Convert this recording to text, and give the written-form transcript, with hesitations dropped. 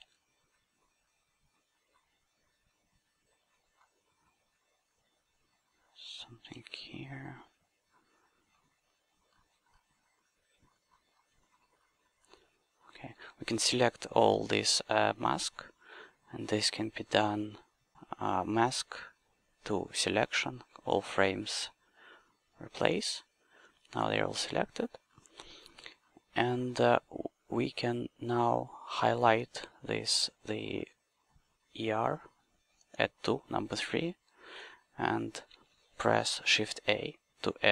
Something here. Okay, we can select all this mask, and this can be done mask to selection, all frames replace. Now they're all selected, and we can now highlight this, the ER, add to number 3, and press Shift A to add